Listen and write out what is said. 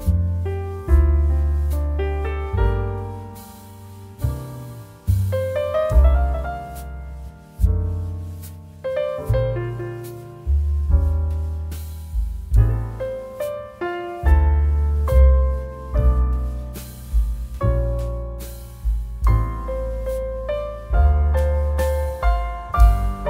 (no speech)